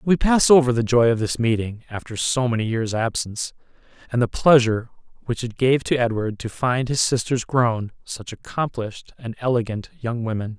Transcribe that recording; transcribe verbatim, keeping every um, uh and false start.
We pass over the joy of this meeting after so many years' absence, and the pleasure which it gave to Edward to find his sisters grown such accomplished and elegant young women.